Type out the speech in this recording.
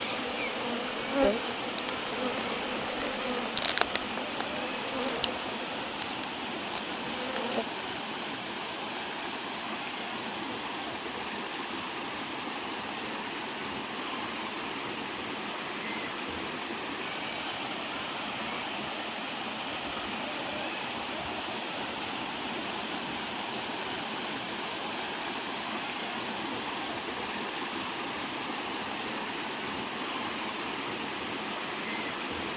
(no speech)